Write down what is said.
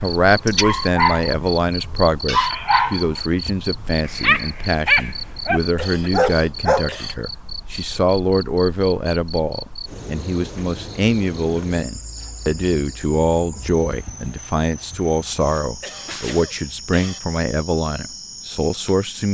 How rapid was then my Evelina's progress through those regions of fancy and passion whither her new guide conducted her. She saw Lord Orville at a ball, and he was the most amiable of men. Adieu to all joy and defiance to all sorrow but what should spring from my Evelina, sole source to